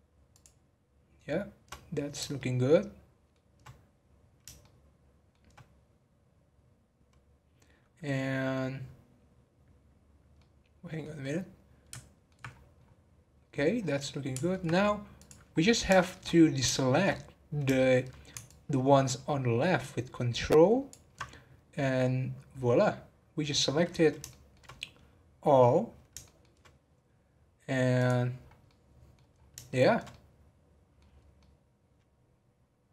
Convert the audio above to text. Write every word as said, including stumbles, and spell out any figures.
Yeah, that's looking good. And hang on a minute. Okay, that's looking good. Now we just have to deselect the the ones on the left with control, and voila, we just selected all. And yeah,